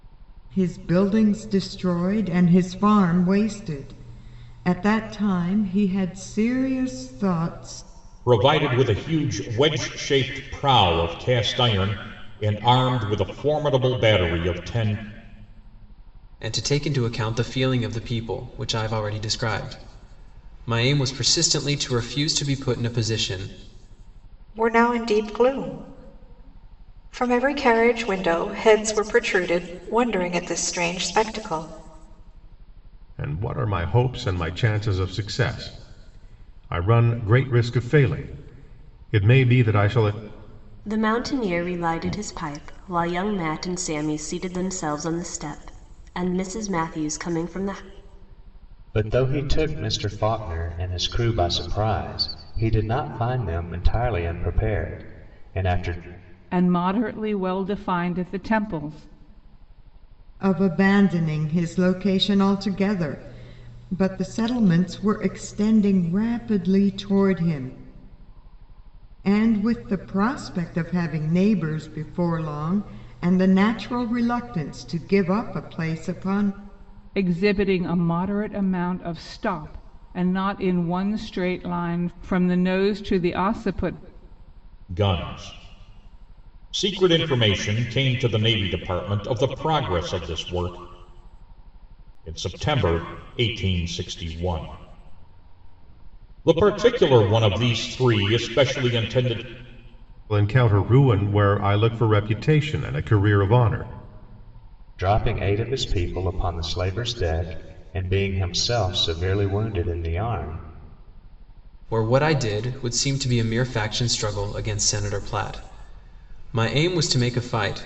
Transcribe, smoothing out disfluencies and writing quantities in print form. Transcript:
his buildings destroyed, and his farm wasted. At that time, he had serious thoughts. Provided with a huge wedge-shaped prow of cast iron and armed with a formidable battery of 10. And to take into account the feeling of the people, which I have already described. My aim was persistently to refuse to be put in a position. We're now in deep gloom. From every carriage window, heads were protruded, wondering at this strange spectacle. And what are my hopes and my chances of success? I run great risk of failing. It may be that I shall... The mountaineer relighted his pipe, while young Matt and Sammy seated themselves on the step, and Mrs. Matthews coming from the... But though he took Mr. Faulkner and his crew by surprise, he did not find them entirely unprepared, and moderately well defined at the temples, of abandoning his location altogether, but the settlements were extending rapidly toward him, and with the prospect of having neighbors before long, and the natural reluctance to give up a place upon exhibiting a moderate amount of stop, and not in one straight line from the nose to the occiput. Guns. Secret information came to the Navy Department of the progress of this work in September 1861. The particular one of these three especially intended will encounter ruin where I look for reputation and a career of honor. Dropping 8 of his people upon the slaver's deck and being himself severely wounded in the arm. Where what I did would seem to be a mere faction struggle against Senator Platt. My aim was to make a fight